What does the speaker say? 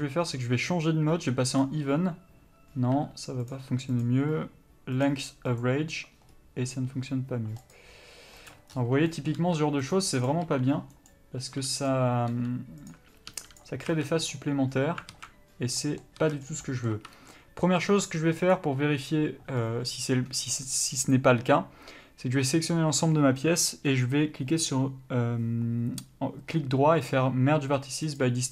je vais faire, c'est que je vais changer de mode, je vais passer en even. Non, ça va pas fonctionner mieux. Length average, et ça ne fonctionne pas mieux. Alors, vous voyez, typiquement, ce genre de choses, c'est vraiment pas bien, parce que ça crée des phases supplémentaires, et c'est pas du tout ce que je veux. Première chose que je vais faire pour vérifier si ce n'est pas le cas, c'est que je vais sélectionner l'ensemble de ma pièce, et je vais cliquer sur clic droit et faire Merge Vertices by Distance.